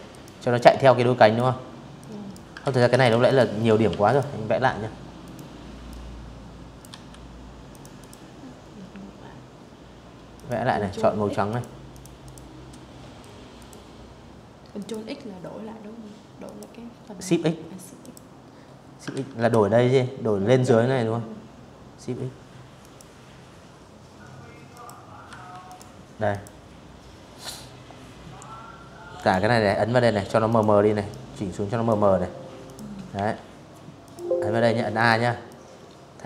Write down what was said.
cho nó chạy theo cái đôi cánh đúng không? Không, thực ra cái này lúc nãy là nhiều điểm quá rồi, anh vẽ lại nhé. Vẽ lại này, chọn màu trắng này. Ctrl X là đổi lại đúng không? Đổi lại cái phần Shift X. Shift X là đổi đây chứ, đổi lên dưới này đúng không? Shift X. Đây. Cả cái này này, ấn vào đây này, cho nó mờ mờ đi này, chỉnh xuống cho nó mờ mờ này. Đấy. Ấn vào đây nhé, ấn A nhá.